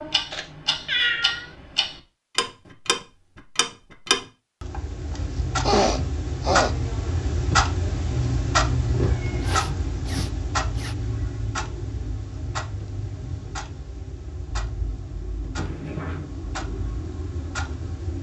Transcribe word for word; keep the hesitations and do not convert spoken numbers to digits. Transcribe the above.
(no speech)